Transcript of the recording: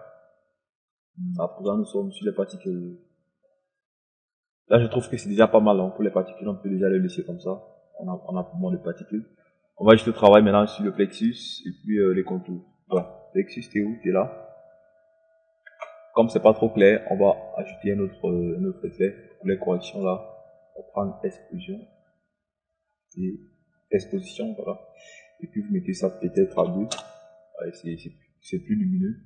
Ça représente, nous sommes sur les particules. Là, je trouve que c'est déjà pas mal. Donc, pour les particules, on peut déjà les laisser comme ça. On a pour moins de particules. On va juste travailler maintenant sur le plexus et puis les contours. Voilà. Plexus, t'es où? T'es là. Comme c'est pas trop clair, on va ajouter un autre effet pour les corrections là. On va prendre exposition et exposition, voilà. Et puis vous mettez ça peut-être à 2. Ouais, c'est plus lumineux.